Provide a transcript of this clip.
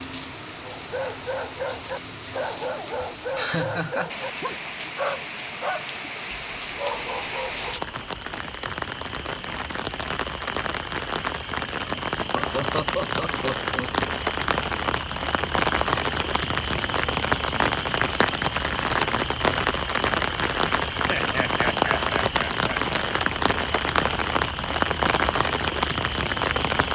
(no speech)